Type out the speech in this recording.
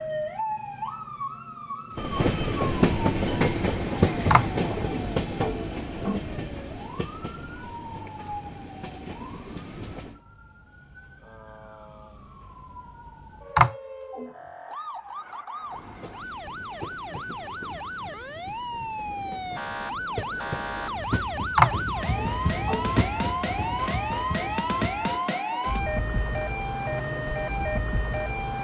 (no speech)